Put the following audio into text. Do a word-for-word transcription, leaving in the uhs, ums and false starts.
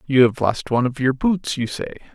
You have lost one of your boots, you say.